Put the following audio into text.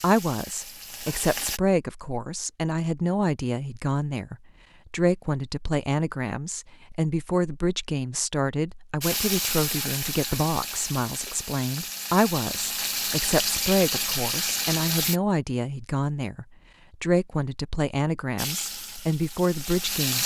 I was, except Sprague, of course, and I had no idea he'd gone there. Drake wanted to play anagrams, and before the bridge game started, I went to the trophy room to get the box, Miles explained. I was, except Sprague, of course, and I had no idea he'd gone there. Drake wanted to play anagrams, and before the bridge game